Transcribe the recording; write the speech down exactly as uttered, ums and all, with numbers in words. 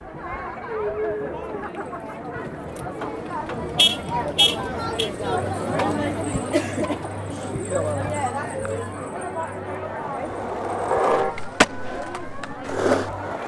(no speech)